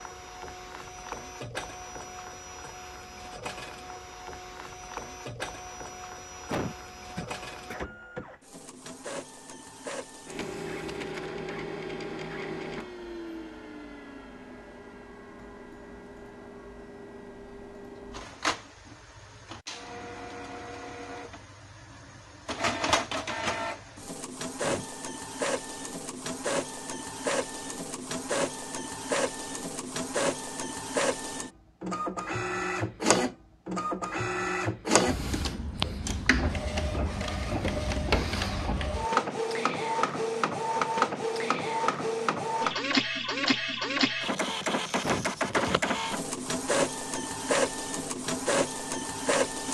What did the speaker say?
(no speech)